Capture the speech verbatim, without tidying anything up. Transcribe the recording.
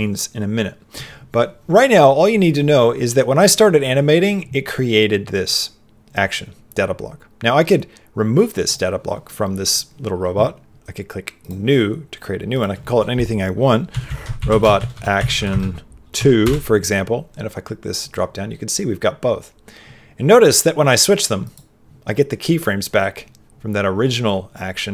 in a minute. But right now, all you need to know is that when I started animating, it created this action data block. Now I could remove this data block from this little robot. I could click new to create a new one. I can call it anything I want. Robot action two, for example. And if I click this drop down, you can see we've got both. And notice that when I switch them, I get the keyframes back from that original action